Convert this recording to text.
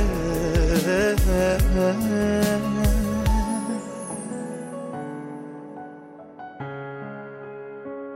(no speech)